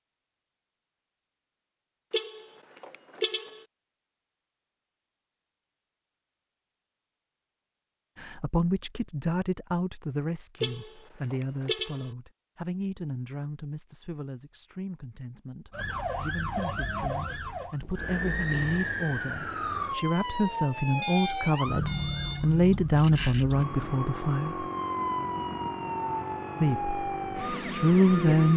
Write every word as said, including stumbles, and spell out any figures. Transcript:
Upon which Kit darted out to the rescue, and the others followed, having eaten and drunk to Mister Swiveller's extreme contentment, given him his drink, and put everything in neat order. She wrapped herself in an old coverlet, and laid down upon the rug before the fire. Sleep. It's true, then,